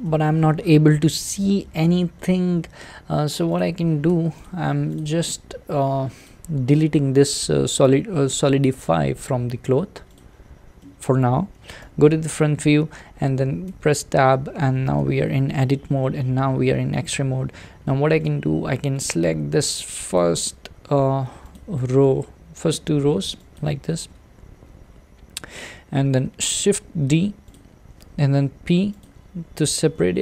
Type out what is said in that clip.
but I'm not able to see anything. So what I can do, I'm just deleting this solidify from the cloth for now. Go to the front view and then press tab, and now we are in edit mode, and now we are in X-ray mode. Now what I can do, I can select this first first 2 rows like this, and then Shift D and then P to separate it.